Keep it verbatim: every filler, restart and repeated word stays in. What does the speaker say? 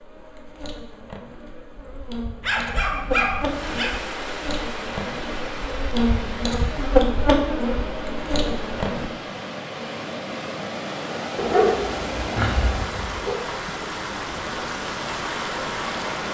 (no speech)